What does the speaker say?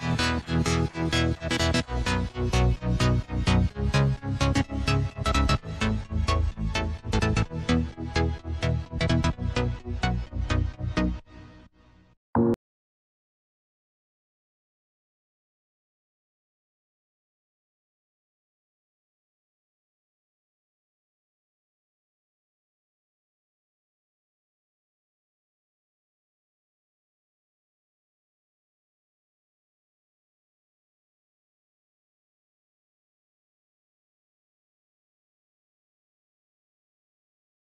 (no speech)